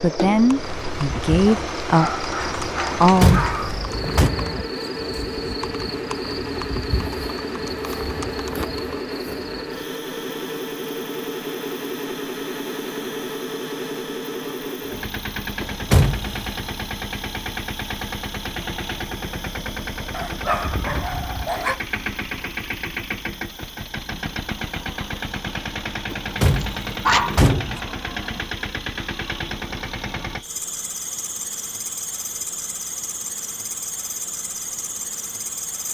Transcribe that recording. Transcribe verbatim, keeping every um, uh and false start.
But then he gave up all.